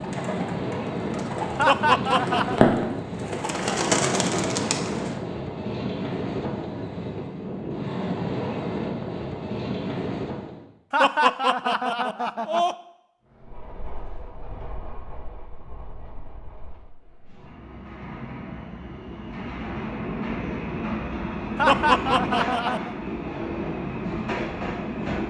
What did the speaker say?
(no speech)